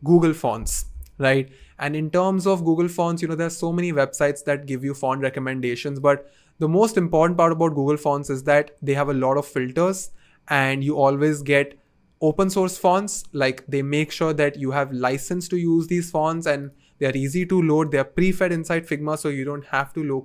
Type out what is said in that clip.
Google Fonts, right? And in terms of Google Fonts, you know, there's so many websites that give you font recommendations, but the most important part about Google Fonts is that they have a lot of filters, and you always get open source fonts. Like, they make sure that you have license to use these fonts, and they're easy to load. They're pre-fed inside Figma, so you don't have to